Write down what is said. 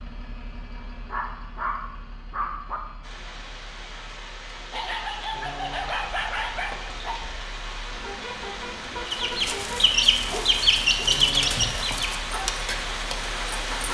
(no speech)